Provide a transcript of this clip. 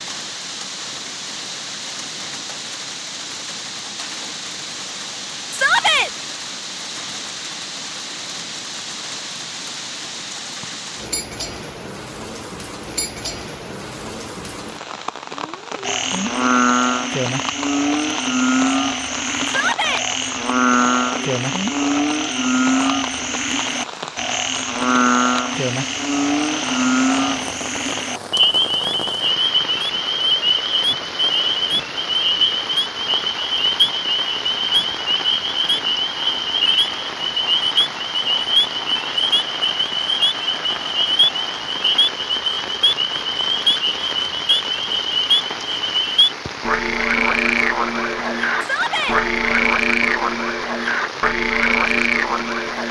Stop it! Okay na. Stop it! Okay na. Okay na. Stop it!